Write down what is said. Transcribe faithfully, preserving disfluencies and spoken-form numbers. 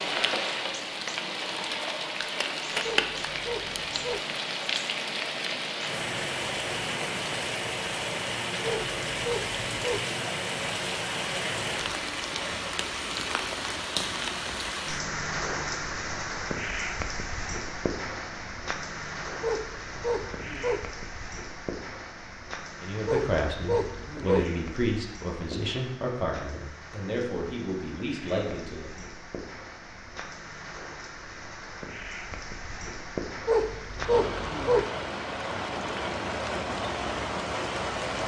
Whether he be priest, or physician, or carpenter, and therefore he will be least likely to it.